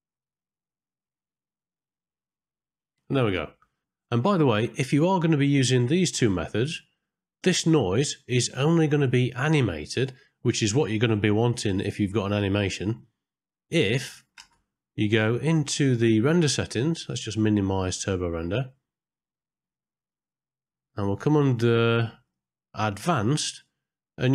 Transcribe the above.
And there we go. And by the way, if you are going to be using these two methods, this noise is only going to be animated, which is what you're going to be wanting if you've got an animation. If you go into the render settings, let's just minimize turbo render, and we'll come under advanced,